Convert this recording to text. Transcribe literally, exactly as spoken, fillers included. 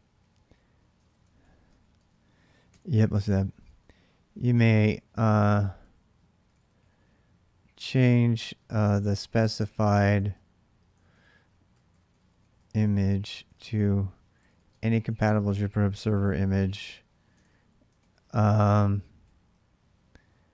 Yep, what's that? You may uh, change uh, the specified image to any compatible Jupyter server image. Um,